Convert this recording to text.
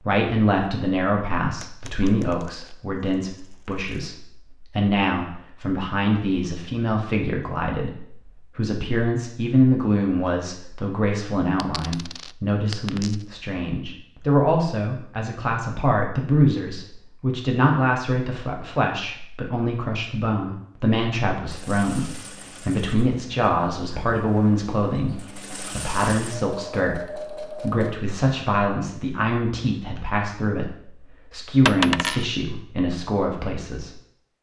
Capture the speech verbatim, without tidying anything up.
Right and left of the narrow pass between the oaks were dense bushes, and now, from behind these a female figure glided, whose appearance even in the gloom was, though graceful in outline, noticeably strange. There were also, as a class apart, the bruisers, which did not lacerate the flesh, but only crushed the bone. The man-trap was thrown, and between its jaws was part of a woman's clothing, a patterned silk skirt, gripped with such violence that the iron teeth had passed through it, skewering its tissue in a score of places.